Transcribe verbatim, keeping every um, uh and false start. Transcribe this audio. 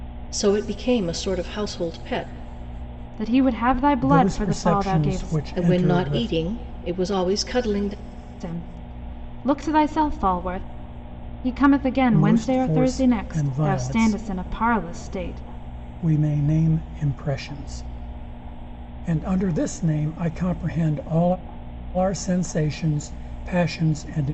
So it became a sort of household pet. That he would have thy blood Those for the fall thou gavest. And when not eating, it was always cuddling him. Look to thyself, Falworth. He cometh again Wednesday or Thursday next. Thou standest in a parlous state. We may name impressions. And under this name I comprehend all our sensations, passions, and